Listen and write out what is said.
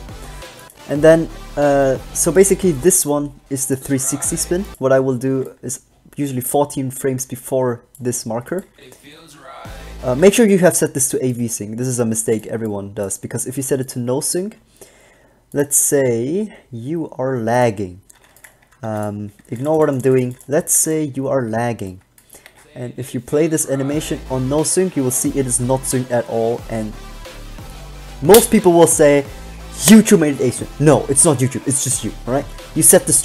And then, so basically this one is the 360 spin. What I will do is usually 14 frames before this marker. Make sure you have set this to AV sync. This is a mistake everyone does, because if you set it to no sync, let's say you are lagging. Ignore what I'm doing. Let's say you are lagging. And if you play this animation on no sync, you will see it is not synced at all. And most people will say, YouTube made it async. No, it's not YouTube, it's just you, alright? You set this